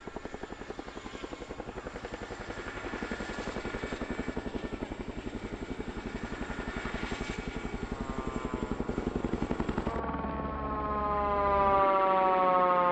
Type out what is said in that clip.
(no speech)